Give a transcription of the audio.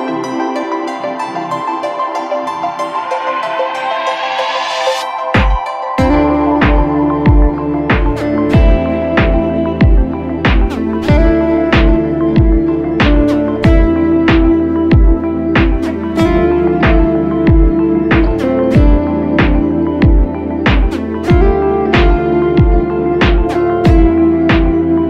(no speech)